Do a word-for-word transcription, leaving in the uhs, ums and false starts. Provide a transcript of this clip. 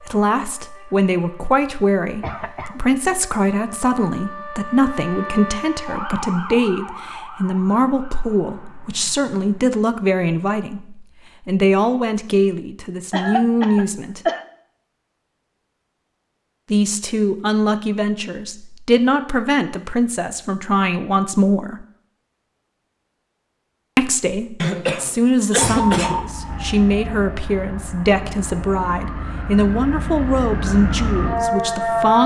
At last, when they were quite weary, the princess cried out suddenly that nothing would content her but to bathe in the marble pool, which certainly did look very inviting. And they all went gaily to this new amusement. These two unlucky ventures did not prevent the princess from trying once more. Next day, as soon as the sun rose, she made her appearance decked as a bride in the wonderful robes and jewels which the fawn